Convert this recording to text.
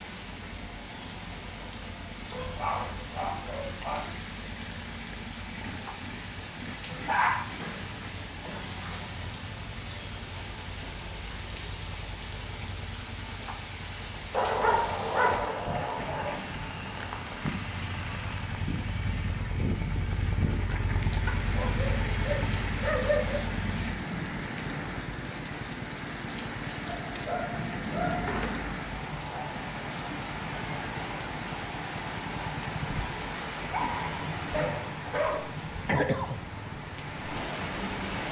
(no speech)